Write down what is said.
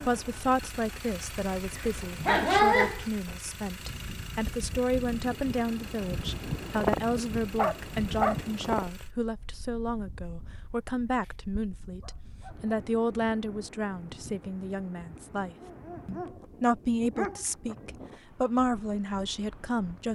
'Twas with thoughts like this that I was busy while the short afternoon was spent, and the story went up and down the village, how that Elzevir Block and John Trenchard, who left so long ago, were come back to Moonfleet, and that the old lander was drowned, saving the young man's life. Not being able to speak, but marveling how she had come just